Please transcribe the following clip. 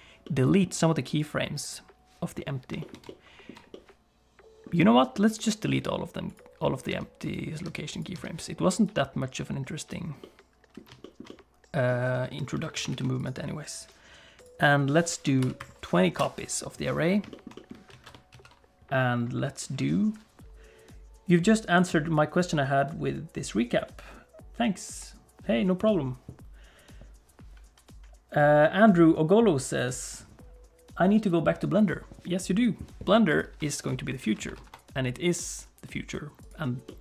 delete some of the keyframes of the empty. You know what? Let's just delete all of them, all of the empty location keyframes. It wasn't that much of an interesting introduction to movement anyways. And let's do 20 copies of the array. And let's do... You've just answered my question I had with this recap. Thanks. Hey, no problem. Andrew Ogolo says, I need to go back to Blender. Yes, you do. Blender is going to be the future, and it is the future. And